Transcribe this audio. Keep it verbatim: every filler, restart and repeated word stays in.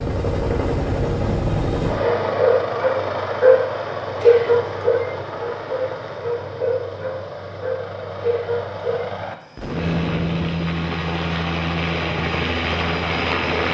(no speech)